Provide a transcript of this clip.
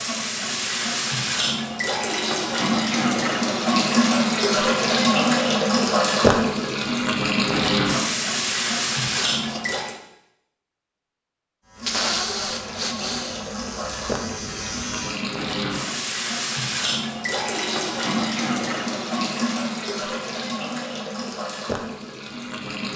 (no speech)